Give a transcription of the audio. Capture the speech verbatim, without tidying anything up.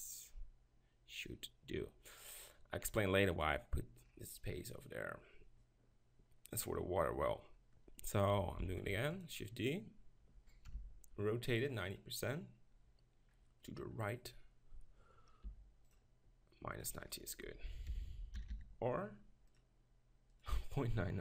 should do. I'll explain later why I put this space over there. That's for the water well. So I'm doing it again, Shift D, rotate it ninety percent to the right. Minus ninety is good. Or zero point nine